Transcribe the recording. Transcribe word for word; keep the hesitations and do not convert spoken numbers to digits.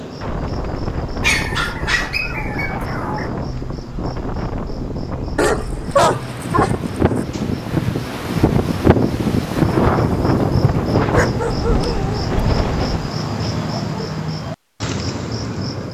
(no speech)